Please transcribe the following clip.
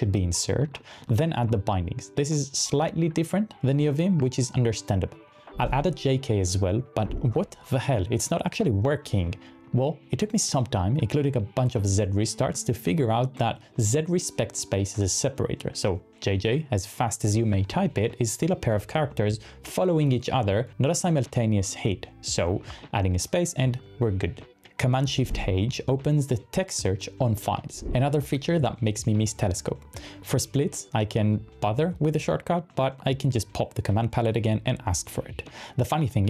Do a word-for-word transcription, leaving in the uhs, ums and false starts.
could be inserted, then add the bindings. This is slightly different than NeoVim, which is understandable. I'll add a J K as well, but what the hell, it's not actually working. Well, it took me some time, including a bunch of Z restarts, to figure out that Z respect space is a separator. So J J, as fast as you may type it, is still a pair of characters following each other, not a simultaneous hit. So adding a space and we're good. Command Shift H opens the text search on files, another feature that makes me miss Telescope. For splits, I can bother with the shortcut, but I can just pop the command palette again and ask for it. The funny thing